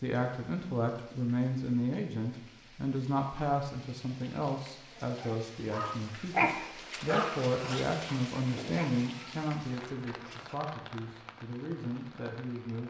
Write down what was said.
The active intellect remains in the agent, and does not pass into something else as does the action of thinking. Therefore, the action of understanding cannot be attributed to Socrates, for the reason that he is moved